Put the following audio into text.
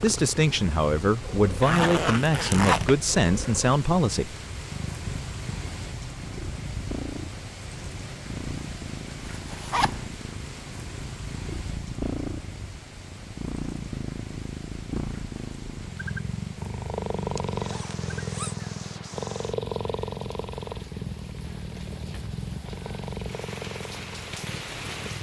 This distinction, however, would violate the maxim of good sense and sound policy.